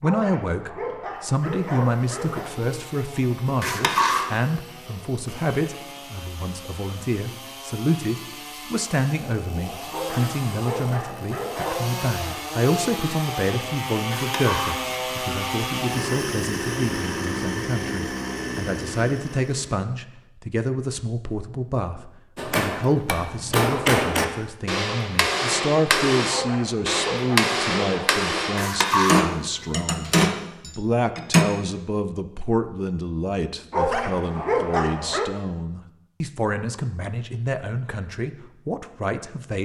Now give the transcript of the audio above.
When I awoke, somebody whom I mistook at first for a field marshal, and, from force of habit, having once a volunteer, saluted, was standing over me, pointing melodramatically at my bag. I also put on the bed a few volumes of Goethe, because I thought it would be so pleasant to read in the sunny country, and I decided to take a sponge, together with a small portable bath, because a cold bath is so refreshing the first thing in the morning. The star-filled seas are smooth tonight from France and strong. Black towers above the Portland delight with Helen quarried stone. These foreigners can manage in their own country. What right have they